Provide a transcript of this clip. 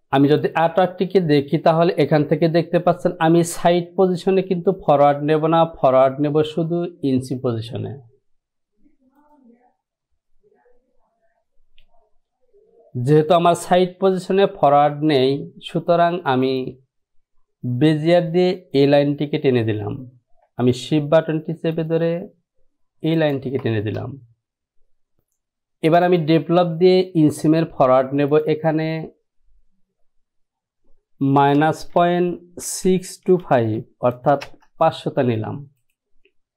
আমি যদি আর্টওয়ার্কটিকে দেখি তাহলে এখান থেকে দেখতে পাচ্ছেন আমি সাইড পজিশনে কিন্তু ফরওয়ার্ড নেব না, ফরওয়ার্ড নেব শুধু ইঞ্চি পজিশনে। যেহেতু আমার সাইড পজিশনে ফরওয়ার্ড নেই, সুতরাং আমি বেজিয়ার দিয়ে এই লাইনটিকে টেনে দিলাম। আমি শিফট বাটনটি চেপে ধরে এই লাইনটিকে টেনে দিলাম। এবার আমি ডেভেলপ দিয়ে ইনসিমের ফরওয়ার্ড নেব। এখানে -0.625 অর্থাৎ 500টা নিলাম।